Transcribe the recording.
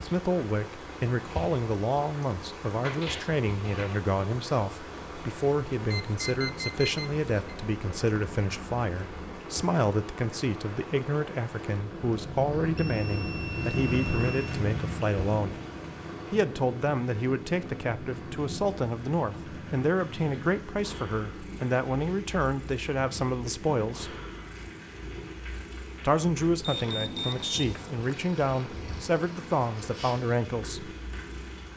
Smith Oldwick, in recalling the long months of arduous training he had undergone himself before he had been considered sufficiently adept to be considered a finished flyer, smiled at the conceit of the ignorant African who was already demanding that he be permitted to make a flight alone. He had told them that he would take the captive to a sultan of the north, and there obtain a great price for her, and that when he returned they should have some of the spoils. Tarzan drew his hunting knife from its sheath and reaching down severed the thongs that bound her ankles.